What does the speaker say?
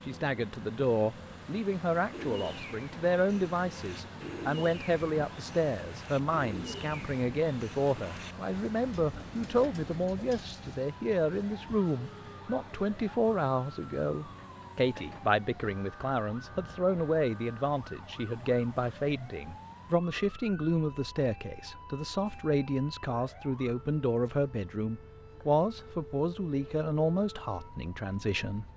She staggered to the door, leaving her actual offspring to their own devices, and went heavily up the stairs, her mind scampering again before her. "I remember you told me them all yesterday, here in this room, not 24 hours ago." Katy, by bickering with Clarence, had thrown away the advantage she had gained by fainting. From the shifting gloom of the staircase to the soft radiance cast through the open door of her bedroom was, for poor Zuleika, an almost heartening transition.